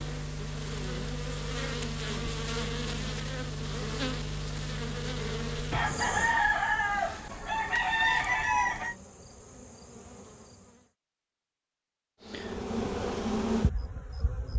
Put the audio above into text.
(no speech)